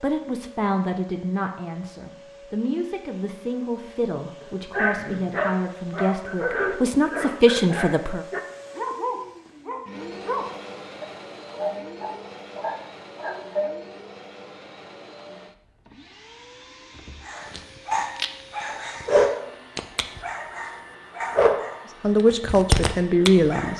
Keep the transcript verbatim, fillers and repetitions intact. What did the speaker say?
but it was found that it did not answer. The music of the single fiddle, which Crosby had hired from Guestwick, was not sufficient for the purpose. Under which culture can be realized.